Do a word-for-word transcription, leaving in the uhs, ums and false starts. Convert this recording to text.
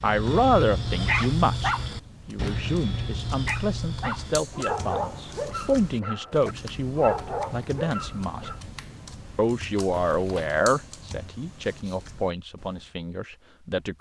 I rather think you must. He resumed his unpleasant and stealthy advance, pointing his toes as he walked like a dancing master. Suppose you are aware, said he, checking off points upon his fingers, that the